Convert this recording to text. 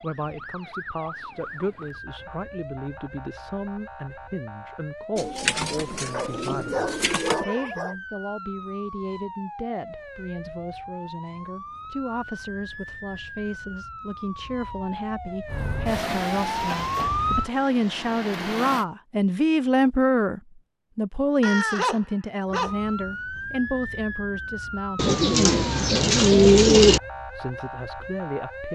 whereby it comes to pass that goodness is rightly believed to be the sum and hinge and cause of all things desirable. Save them, they'll all be radiated and dead. Brienne's voice rose in anger. 2 officers with flushed faces, looking cheerful and happy, passed by Rosslav. The battalion shouted, "Hurrah!" and "Vive l'Empereur!" Napoleon said something to Alexander, and both emperors dismounted. Since it has clearly appeared